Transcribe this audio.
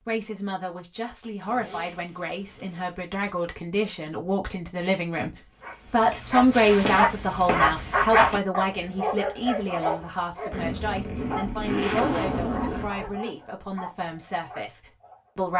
Grace's mother was justly horrified when Grace, in her bedraggled condition, walked into the living room. But Tom Gray was out of the hole now. Helped by the wagon, he slipped easily along the half-submerged ice, then finally rolled over with a cry of relief upon the firm surface.